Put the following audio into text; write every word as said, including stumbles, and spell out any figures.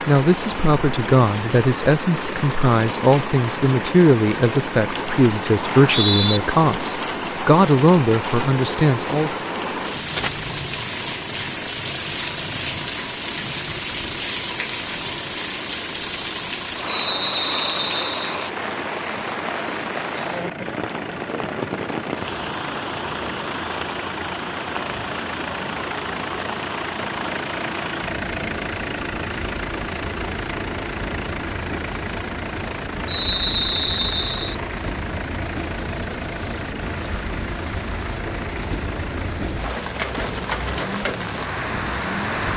Now this is proper to God, that his essence comprise all things immaterially as effects pre-exist virtually in their cause. God alone therefore understands all